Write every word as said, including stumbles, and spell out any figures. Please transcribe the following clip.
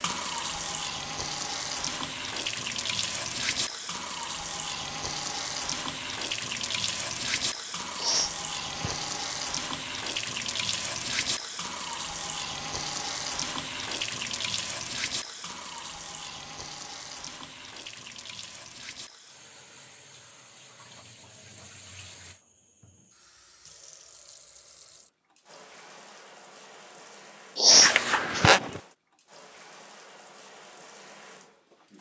(no speech)